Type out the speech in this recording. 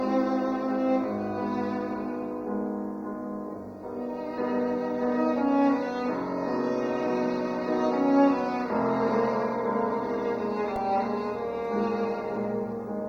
(no speech)